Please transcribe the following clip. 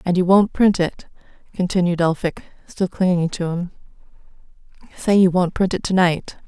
And you won't print it, continued Elphick, still clinging to him. Say you won't print it tonight.